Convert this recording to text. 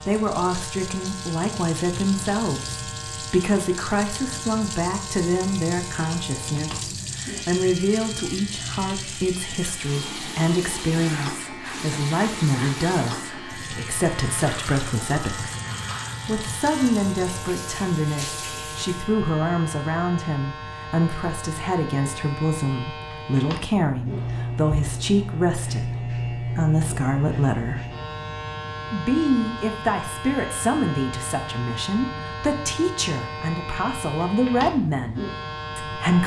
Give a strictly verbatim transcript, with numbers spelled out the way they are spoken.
They were awe-stricken likewise at themselves, because the crisis flung back to them their consciousness and revealed to each heart its history and experience, as life never does, except at such breathless epochs. With sudden and desperate tenderness, she threw her arms around him and pressed his head against her bosom, little caring, though his cheek rested on the scarlet letter. Be, if thy spirit summon thee to such a mission, the teacher and apostle of the red men, and